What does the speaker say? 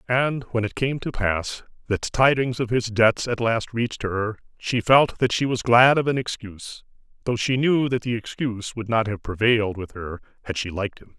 And when it came to pass that tidings of his debts at last reached her, she felt that she was glad of an excuse, though she knew that the excuse would not have prevailed with her had she liked him.